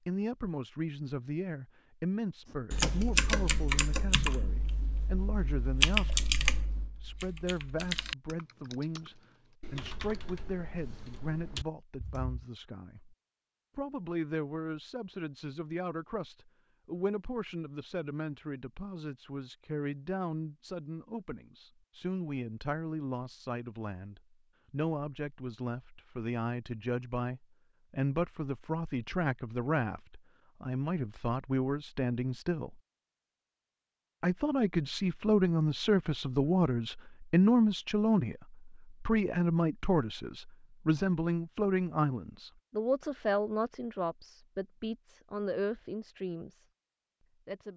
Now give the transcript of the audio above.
In the uppermost regions of the air, immense birds, more powerful than the cassowary, and larger than the ostrich, spread their vast breadth of wings, and strike with their heads the granite vault that bounds the sky. Probably there were subsidences of the outer crust. When a portion of the sedimentary deposits was carried down sudden openings. Soon we entirely lost sight of land. No object was left for the eye to judge by, and but for the frothy track of the raft, I might have thought we were standing still. I thought I could see floating on the surface of the waters enormous chelonia, pre-Adamite tortoises, resembling floating islands. The water fell not in drops, but beat on the earth in streams. That's a